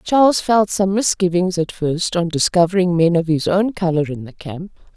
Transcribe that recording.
Charles felt some misgivings at first on discovering men of his own color in the camp,